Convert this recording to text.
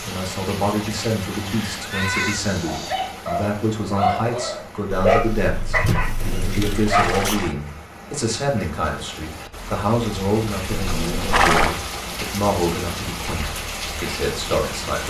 And I saw the body descend to the beasts whence it descended, and that which was on the heights go down to the depths, even to the abyss of all being. It's a saddening kind of street. The houses are old enough to have been built, but not old enough to be quaint. He said, starting slightly.